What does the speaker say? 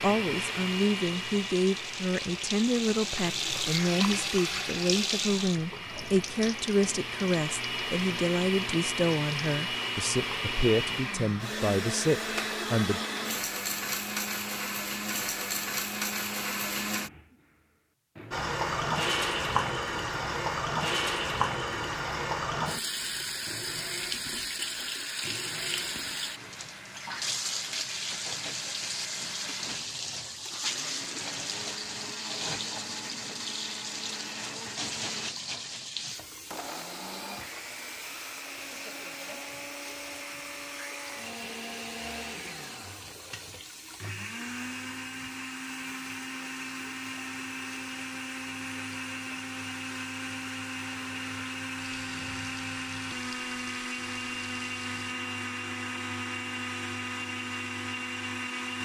always unmoving, he gave her a tender little peck and ran his beak the length of her wing, a characteristic caress that he delighted to bestow on her. The sick appear to be tended by the sick, and the